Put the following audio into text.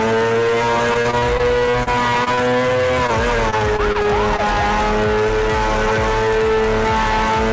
(no speech)